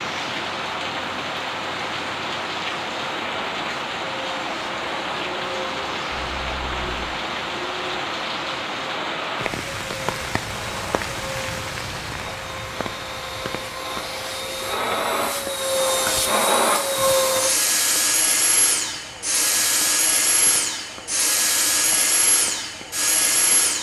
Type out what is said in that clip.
(no speech)